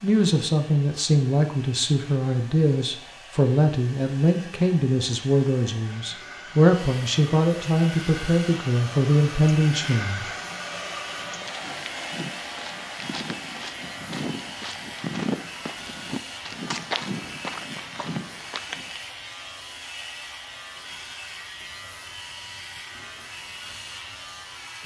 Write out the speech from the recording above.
News of something that seemed likely to suit her ideas for Letty at length came to Mrs. Wardour's ears, whereupon she thought it time to prepare the girl for the impending change.